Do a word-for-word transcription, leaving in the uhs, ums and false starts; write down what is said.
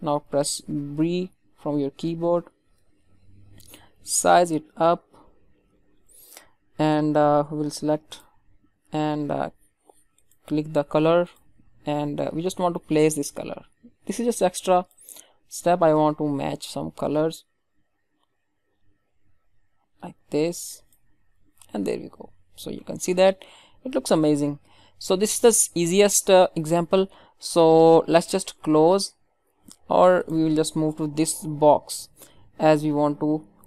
Now press B from your keyboard, size it up, and uh, we will select and uh, click the color, and uh, we just want to place this color. This is just extra step. I want to match some colors like this, and there we go. So you can see that it looks amazing. So this is the easiest uh, example. So let's just close, or we will just move to this box as we want to